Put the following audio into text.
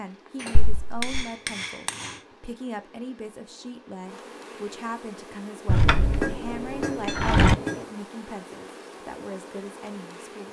Then he made his own lead pencils, picking up any bits of sheet lead which happened to come his way, and hammering the lead out, making pencils that were as good as any in school.